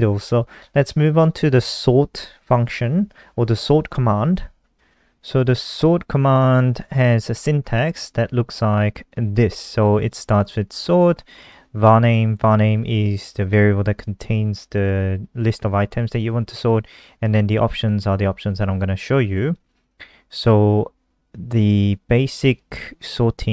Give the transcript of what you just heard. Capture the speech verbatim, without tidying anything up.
So let's move on to the sort function or the sort command. So the sort command has a syntax that looks like this. So it starts with sort varname. Varname is the variable that contains the list of items that you want to sort, and then the options are the options that I'm going to show you. So the basic sorting